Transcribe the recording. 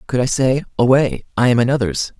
Could I say, away, I am another's?